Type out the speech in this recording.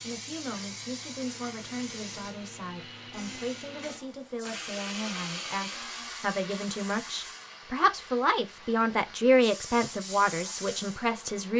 In a few moments, Mr. Dinsmore returned to his daughter's side, and placing the receipt of bill of sale in her hand, asked, "Have I given too much?" "Perhaps for life, beyond that dreary expanse of waters which impressed his